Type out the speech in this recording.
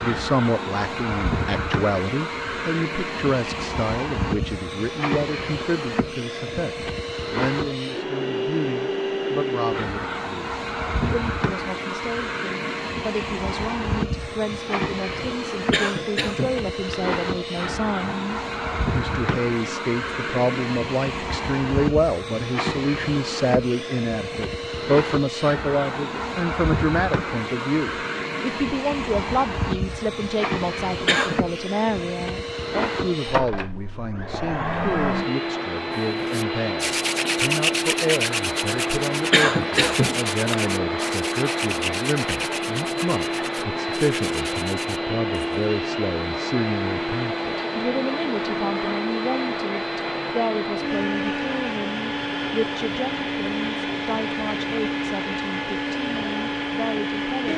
It is somewhat lacking in actuality, and the picturesque style in which it is written rather contributes to this effect, lending the story beauty, but robbing it of truth. Even if he was not mistaken, but if he was right, Ransford did not taste and gain full control of himself and made no sign. Mr. Hayes states the problem of life extremely well, but his solution is sadly inadequate, both from a psychological and from a dramatic point of view. If people want to have blood feuds, let them take them outside the metropolitan area. All through the volume we find the same curious mixture of good and bad. Came out for air and better put on the table. And then I noticed that Gertrude was limping, not much, but sufficiently to make her progress very slow and seemingly painful. Within a minute he found the man he wanted. There it was plainly before him. Richard Jenkins, died March 8, 1715, buried in Paris.